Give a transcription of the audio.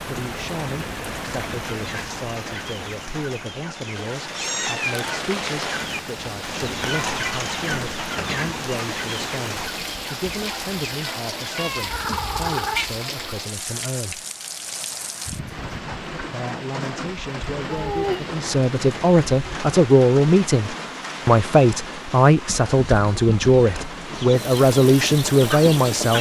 pretty charming. Definitely a society for the appeal of the blasphemy laws, make speeches which are traditionalist, transcribed, and raised to respond. The governor tendered me half a sovereign, the highest sum a prisoner can earn. Their lamentations were worthy of a Conservative orator at a rural meeting. My fate, I settled down to endure it, with a resolution to avail myself